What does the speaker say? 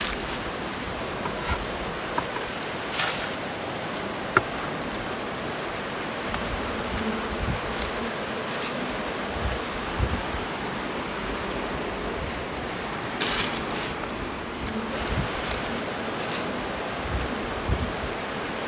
(no speech)